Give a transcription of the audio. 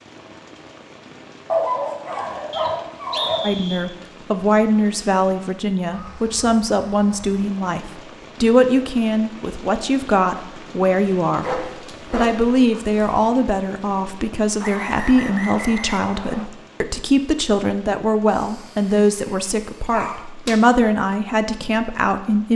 Widener of Widener's Valley, Virginia, which sums up one's duty in life. Do what you can with what you've got, where you are. But I believe they are all the better off because of their happy and healthy childhood. To keep the children that were well and those that were sick apart, their mother and I had to camp out in